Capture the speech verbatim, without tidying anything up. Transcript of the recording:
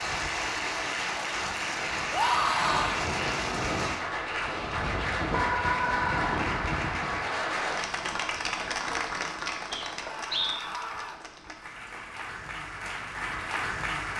(no speech)